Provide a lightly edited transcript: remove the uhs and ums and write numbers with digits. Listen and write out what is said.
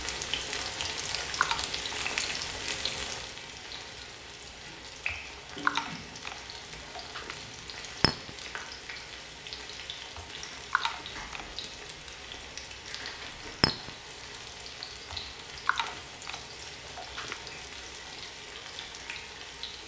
(no speech)